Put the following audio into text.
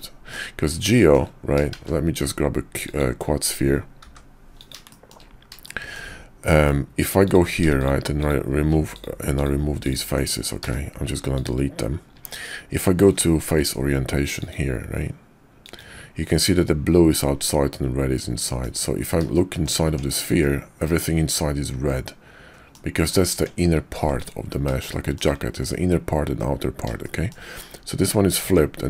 because geo, right? Let me just grab a quad sphere. If I go here, right, and I remove these faces, okay, I'm just gonna delete them. If I go to face orientation here, right, you can see that the blue is outside and the red is inside. So if I look inside of the sphere, everything inside is red, because that's the inner part of the mesh, like a jacket. There's an inner part and outer part, okay? So this one is flipped,